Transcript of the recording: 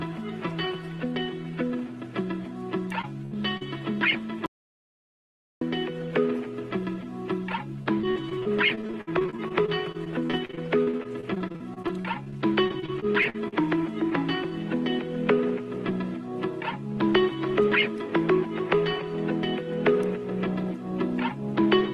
(no speech)